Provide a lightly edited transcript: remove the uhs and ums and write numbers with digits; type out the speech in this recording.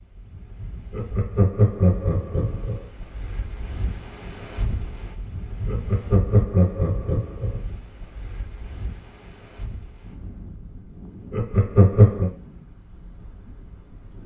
(no speech)